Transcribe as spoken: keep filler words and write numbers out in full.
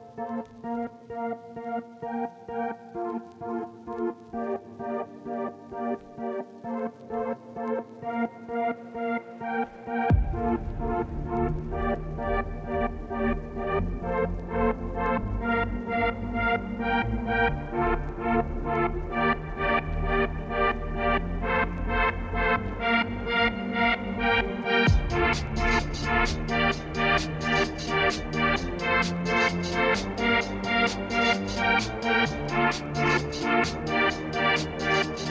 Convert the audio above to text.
We'll be right back.